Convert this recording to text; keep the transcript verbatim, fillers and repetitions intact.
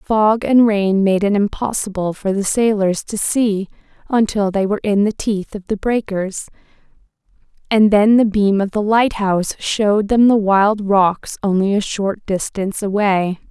Fog and rain made it impossible for the sailors to see until they were in the teeth of the breakers. And then the beam of the lighthouse showed them the wild rocks only a short distance away.